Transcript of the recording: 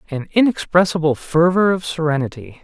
an inexpressible fervor of serenity.